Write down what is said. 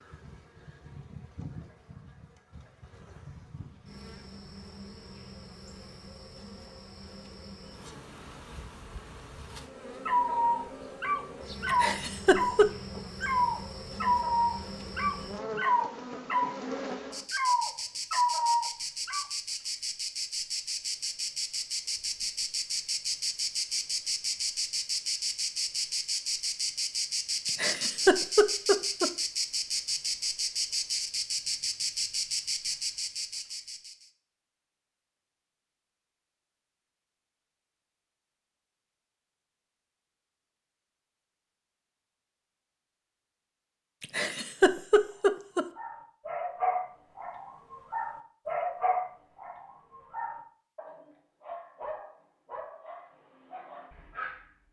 (no speech)